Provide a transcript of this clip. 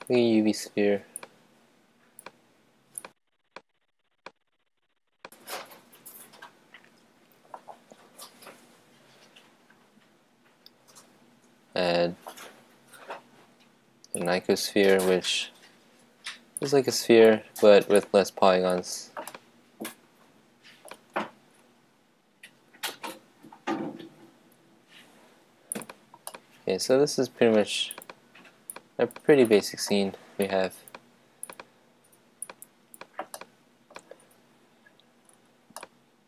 UV sphere. Add an icosphere, which is like a sphere but with less polygons. Okay, so this is pretty much a pretty basic scene we have.